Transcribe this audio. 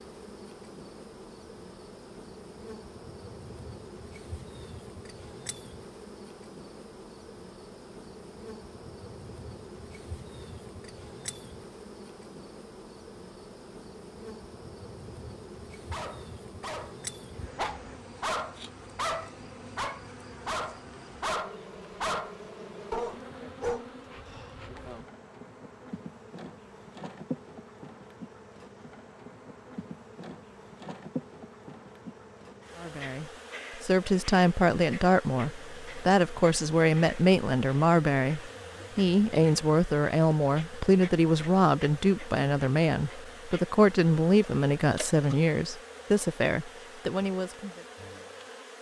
Served his time partly at Dartmoor. That, of course, is where he met Maitland, or Marbury. He, Ainsworth, or Aylmore, pleaded that he was robbed and duped by another man, but the court didn't believe him and he got 7 years. This affair, that when he was convicted...